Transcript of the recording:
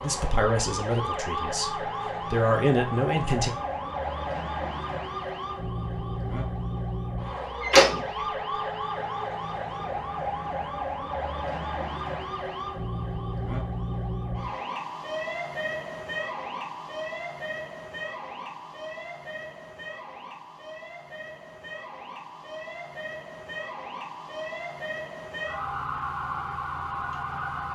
This papyrus is a medical treatise. There are in it no incantations.